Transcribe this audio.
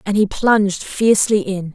and he plunged fiercely in.